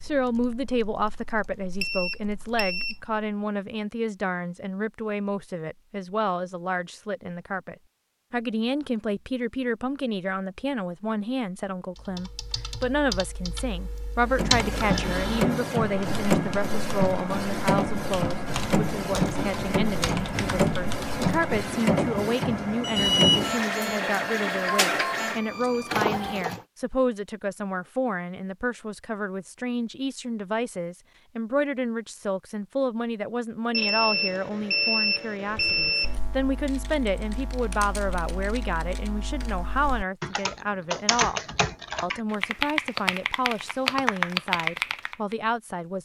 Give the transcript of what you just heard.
Cyril moved the table off the carpet as he spoke, and its leg caught in one of Anthea's darns and ripped away most of it, as well as a large slit in the carpet. "Raggedy Ann can play Peter Peter Pumpkin Eater on the piano with one hand," said Uncle Clem. "But none of us can sing." Robert tried to catch her, and even before they had finished the reckless roll among the piles of clothes, which is what his catching ended in, he whispered. The carpet seemed to awaken to new energy as soon as it had got rid of their weight, and it rose high in the air. Suppose it took us somewhere foreign, and the purse was covered with strange Eastern devices, embroidered in rich silks, and full of money that wasn't money at all here, only foreign curiosities. Then we couldn't spend it, and people would bother about where we got it, and we shouldn't know how on earth to get it out of it at all. And were surprised to find it polished so highly inside, while the outside was